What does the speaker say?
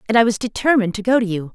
and I was determined to go to you.